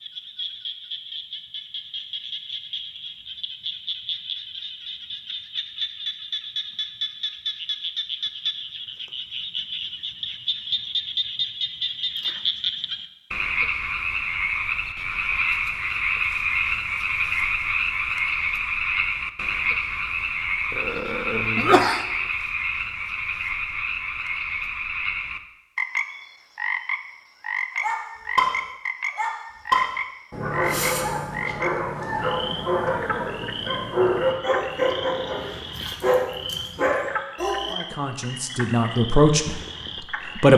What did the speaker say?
My conscience did not reproach me, but